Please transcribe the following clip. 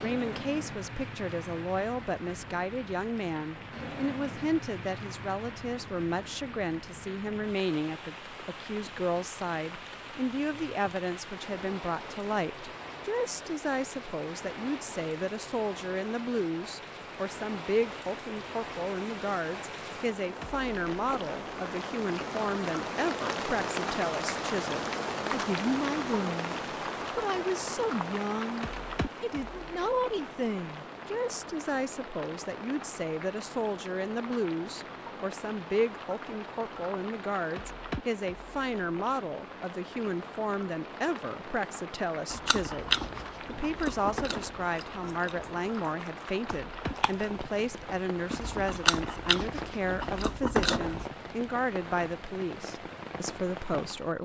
Raymond Case was pictured as a loyal but misguided young man, and it was hinted that his relatives were much chagrined to see him remaining at the accused girl's side in view of the evidence which had been brought to light. "Just as I supposed that you'd say that a soldier in the Blues, or some big hulking corporal in the Guards, is a finer model of the human form than ever Praxiteles chiseled." "I give you my word. But I was so young. I didn't know anything." "Just as I supposed that you'd say that a soldier in the Blues, or some big hulking corporal in the Guards, is a finer model of the human form than ever Praxiteles chiseled." The papers also described how Margaret Langmore had fainted and been placed at a nurse's residence under the care of a physician and guarded by the police. As for the Post, or